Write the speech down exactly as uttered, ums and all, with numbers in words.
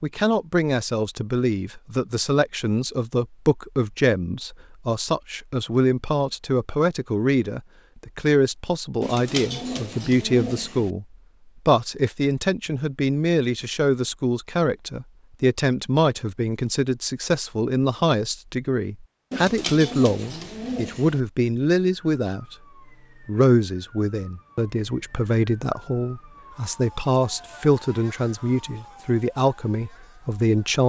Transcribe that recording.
We cannot bring ourselves to believe that the selections of the Book of Gems are such as will impart to a poetical reader the clearest possible idea of the beauty of the school. But if the intention had been merely to show the school's character, the attempt might have been considered successful in the highest degree. Had it lived long, it would have been lilies without, roses within. The ideas which pervaded that hall, as they passed, filtered and transmuted through the alchemy of the enchantment